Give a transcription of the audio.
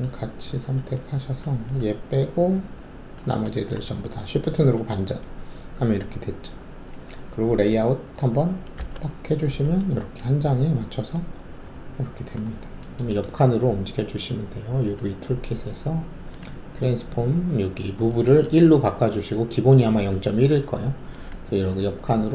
같이 선택하셔서 얘 빼고 나머지 애들 전부 다 Shift 누르고 반전 하면 이렇게 됐죠. 그리고 레이아웃 한번 딱 해주시면 이렇게 한 장에 맞춰서 이렇게 됩니다. 그럼 옆 칸으로 움직여 주시면 돼요. UV 툴킷에서 트랜스폼 여기 무브를 1로 바꿔주시고 기본이 아마 0.1일 거예요. 그래서 옆 칸으로